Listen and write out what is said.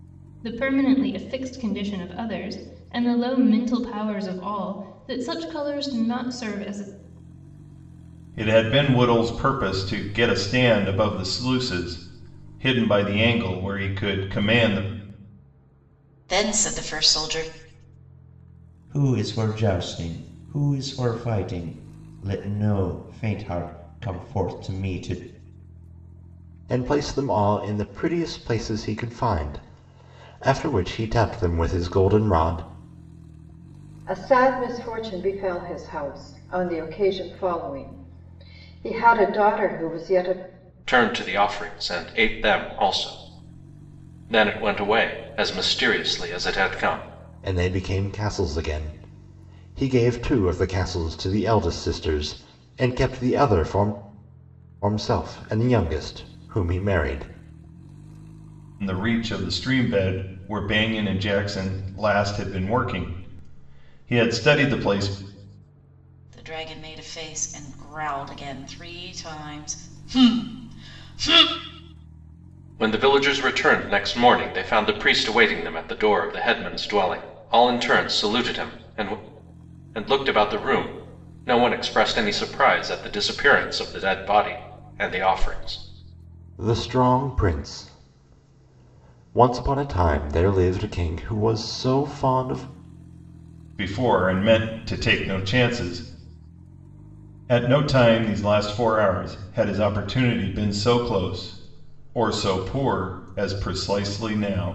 the permanently affixed condition of others, and the low mental powers of all, that such colors do not serve as It had been Woodhull's purpose to get a stand above the sluices, hidden by the angle where he could command them. Then said the first soldier, "Who is for jousting? Who is for fighting? Let no faint heart come forth to meet it." And placed them all in the prettiest places he could find, after which he tapped them with his golden rod. A sad misfortune befell his house on the occasion following. He had a daughter who was yet turned to the offerings and ate them also. Then it went away as mysteriously as it had come, and they became castles again. He gave 2 of the castles to the eldest sisters, and kept the other for himself and the youngest, whom he married. In the reach of the stream bed where Banion and Jackson last had been working, he had studied the place. The dragon made a face and growled again 3 times. When the villagers returned next morning, they found the priest awaiting them at the door of the headman's dwelling. All in turn saluted him, and looked about the room. No one expressed any surprise at the disappearance of the dead body and the offerings. The Strong Prince. Once upon a time there lived a king who was so fond of before and meant to take no chances. At no time these last 4 hours had his opportunity been so close, or so poor, as precisely now.